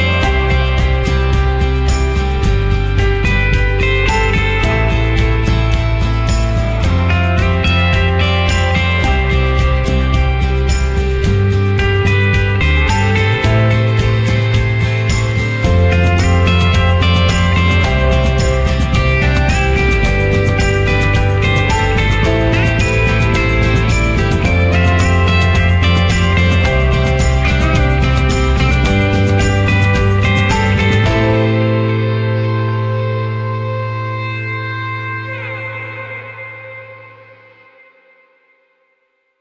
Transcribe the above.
(no speech)